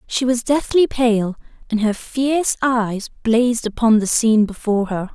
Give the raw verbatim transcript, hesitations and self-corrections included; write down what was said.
She was deathly pale, and her fierce eyes blazed upon the scene before her.